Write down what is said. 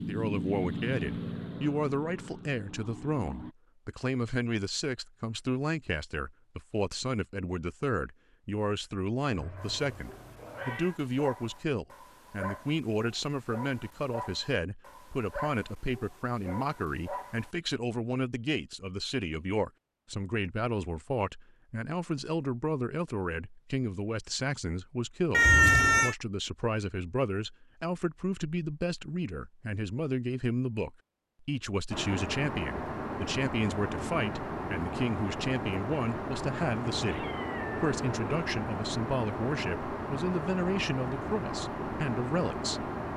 The Earl of Warwick added, "You are the rightful heir to the throne. The claim of Henry VI comes through Lancaster, the 4th son of Edward III, yours through Lionel II. The Duke of York was killed, and the Queen ordered some of her men to cut off his head, put upon it a paper crown in mockery, and fix it over one of the gates of the city of York. Some great battles were fought, and Alfred's elder brother Ethelred, king of the West Saxons, was killed. Much to the surprise of his brothers, Alfred proved to be the best reader, and his mother gave him the book. Each was to choose a champion. The champions were to fight, and the king whose champion won was to have the city. First introduction of a symbolic worship was in the veneration of the cross and of relics.